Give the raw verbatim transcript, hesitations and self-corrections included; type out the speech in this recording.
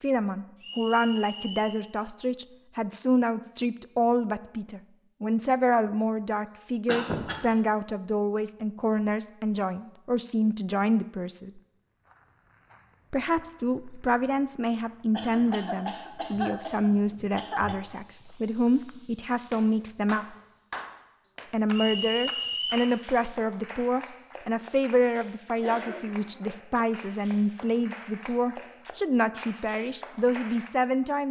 Philemon, who ran like a desert ostrich, had soon outstripped all but Peter, when several more dark figures sprang out of doorways and corners and joined, or seemed to join, the pursuit. Perhaps, too, Providence may have intended them to be of some use to that other sex, with whom it has so mixed them up. And a murderer, and an oppressor of the poor, and a favourer of the philosophy which despises and enslaves the poor, should not he perish, though he be seven times